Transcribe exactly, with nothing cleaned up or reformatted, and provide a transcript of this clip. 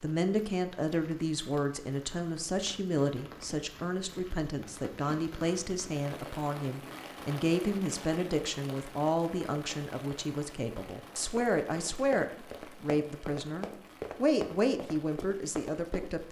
The mendicant uttered these words in a tone of such humility, such earnest repentance, that Gandhi placed his hand upon him and gave him his benediction with all the unction of which he was capable. "Swear it, I swear it," raved the prisoner. "Wait, wait," he whimpered as the other picked up